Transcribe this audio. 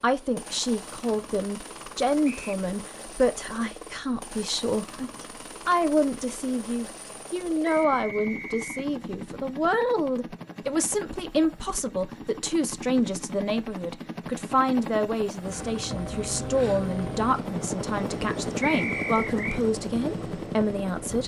I think she called them gentlemen, but I can't be sure. I wouldn't deceive you. You know I wouldn't deceive you for the world. It was simply impossible that two strangers to the neighbourhood could find their way to the station through storm and darkness in time to catch the train. Welcome, posed again, Emily answered,